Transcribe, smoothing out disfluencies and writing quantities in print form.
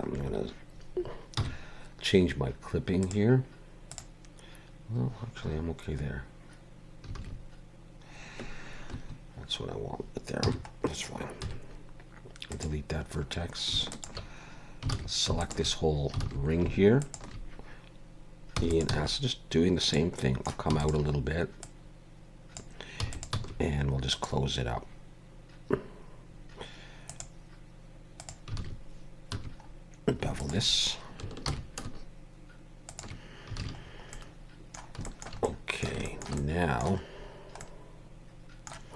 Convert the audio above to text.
I'm going to change my clipping here. Well, actually, I'm okay there. That's what I want right there. That's fine. Delete that vertex. Select this whole ring here. And as just doing the same thing, I'll come out a little bit. And we'll just close it up. Bevel this. Okay, now